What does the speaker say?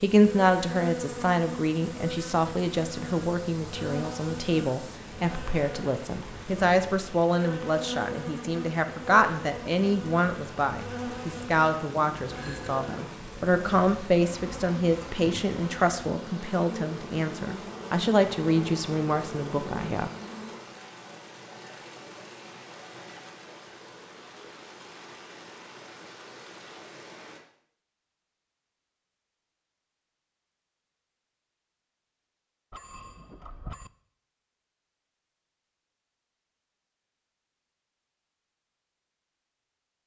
Higgins nodded to her as a sign of greeting, and she softly adjusted her working materials on the table and prepared to listen. His eyes were swollen and bloodshot, and he seemed to have forgotten that any one was by. He scowled at the watchers when he saw them, but her calm face fixed on his, patient and trustful, compelled him to answer. "I should like to read you some remarks in a book I have."